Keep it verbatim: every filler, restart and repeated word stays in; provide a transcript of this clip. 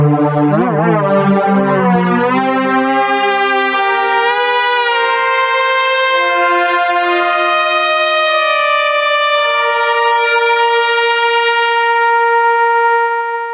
(no speech)